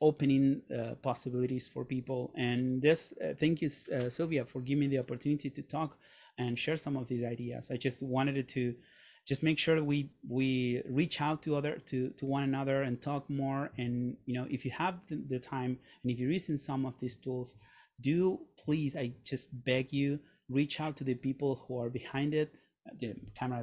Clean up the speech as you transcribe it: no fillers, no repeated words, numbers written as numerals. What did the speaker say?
opening possibilities for people. And this, thank you, Sylvia, for giving me the opportunity to talk and share some of these ideas. I just wanted to just make sure we reach out to one another and talk more. And if you have the time, and if you're using some of these tools, please, I just beg you, reach out to the people who are behind it, the camera